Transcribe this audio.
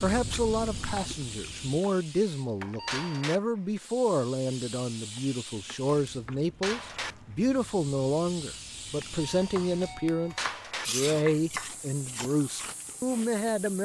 Perhaps a lot of passengers, more dismal looking, never before landed on the beautiful shores of Naples. Beautiful no longer, but presenting an appearance gray and gruesome. Oh, mad America.